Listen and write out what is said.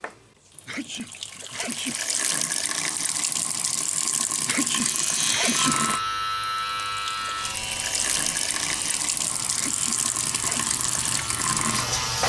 (no speech)